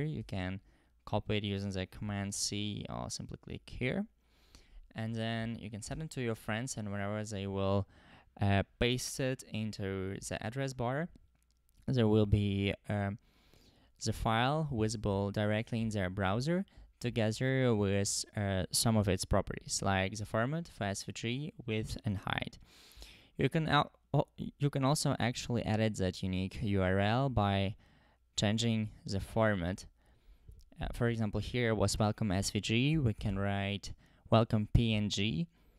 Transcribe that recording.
You can copy it using the Command-C or simply click here. And then you can send it to your friends, and whenever they will paste it into the address bar, there will be the file visible directly in their browser together with some of its properties, like the format, FAST3, width, and height. You can also actually edit that unique URL by changing the format. For example, here was welcome SVG. We can write welcome PNG,